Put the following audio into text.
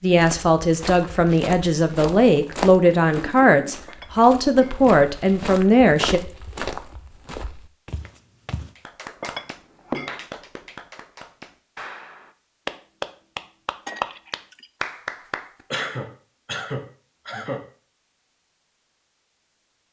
The asphalt is dug from the edges of the lake, loaded on carts, hauled to the port, and from there shipped.